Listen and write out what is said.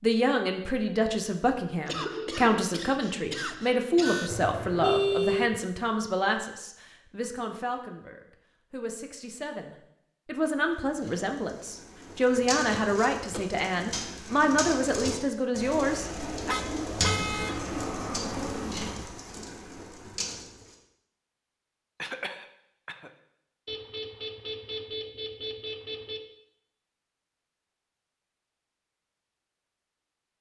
The young and pretty Duchess of Buckingham, Countess of Coventry, made a fool of herself for love of the handsome Thomas Bellasis, Viscount Falconberg, who was 67. It was an unpleasant resemblance. Josiana had a right to say to Anne, "My mother was at least as good as yours."